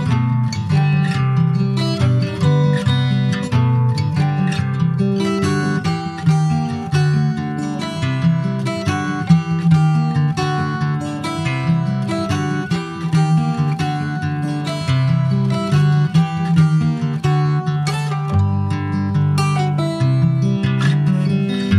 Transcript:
(no speech)